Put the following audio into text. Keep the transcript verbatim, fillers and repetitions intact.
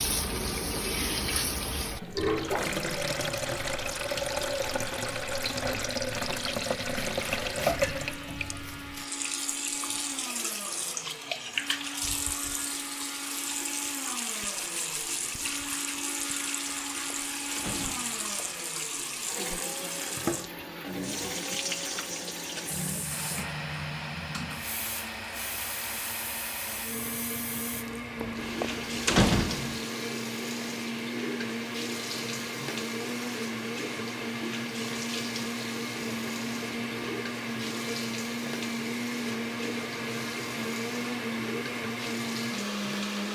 (no speech)